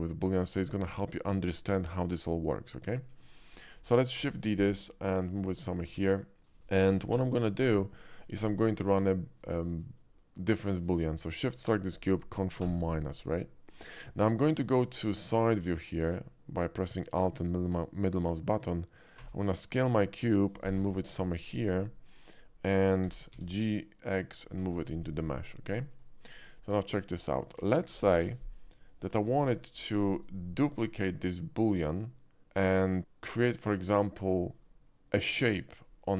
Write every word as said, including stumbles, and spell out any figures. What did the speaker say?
with Boolean state is going to help you understand how this all works, okay? So let's shift D this and move it somewhere here. And what I'm going to do is I'm going to run a um, difference Boolean. So shift select this cube, control minus, right? Now I'm going to go to side view here by pressing Alt and middle, middle mouse button. I'm going to scale my cube and move it somewhere here, and G X and move it into the mesh, okay? So now check this out. Let's say that I wanted to duplicate this Boolean and create, for example, a shape on